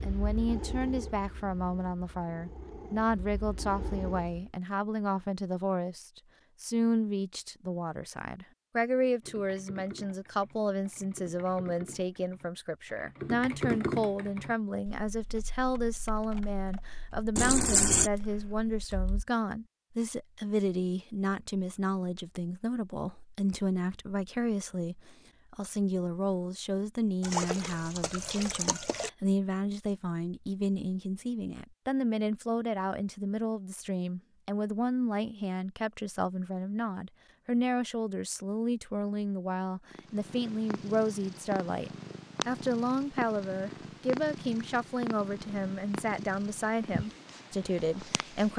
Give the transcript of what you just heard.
and when he had turned his back for a moment on the fire, Nod wriggled softly away and, hobbling off into the forest, soon reached the waterside. Gregory of Tours mentions a couple of instances of omens taken from Scripture. Nod turned cold and trembling, as if to tell this solemn man of the mountains that his Wonderstone was gone. This avidity not to miss knowledge of things notable, and to enact vicariously all singular roles, shows the need men have of distinction, and the advantage they find even in conceiving it. Then the midden floated out into the middle of the stream, and with one light hand kept herself in front of Nod, her narrow shoulders slowly twirling the while in the faintly rosied starlight. After a long palaver, Gibba came shuffling over to him and sat down beside him, and